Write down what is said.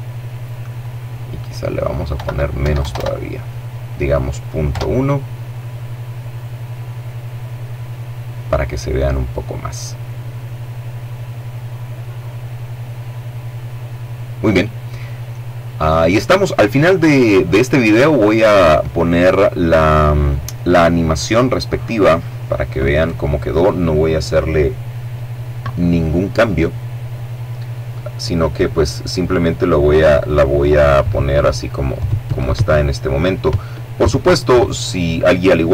y quizás le vamos a poner menos todavía, digamos 0.1, para que se vean un poco más. Muy bien. Y estamos al final de este video. Voy a poner la animación respectiva para que vean cómo quedó. No voy a hacerle ningún cambio, sino que pues simplemente la voy a poner así como está en este momento. Por supuesto, si alguien al igual